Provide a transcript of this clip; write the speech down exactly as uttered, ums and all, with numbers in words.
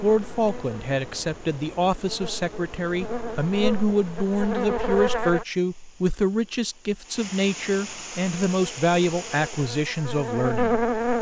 Lord Falkland had accepted the office of secretary, a man who adorned the purest virtue with the richest gifts of nature and the most valuable acquisitions of learning.